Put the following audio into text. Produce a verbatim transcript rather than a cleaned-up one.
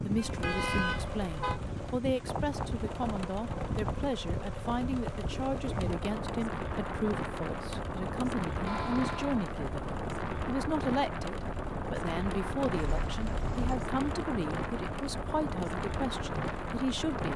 The mystery was soon explained, for they expressed to the Commandant their pleasure at finding that the charges made against him had proved false, but accompanied him on his journey thither. He was not elected, but then, before the election, he had come to believe that it was quite out of the question that he should be,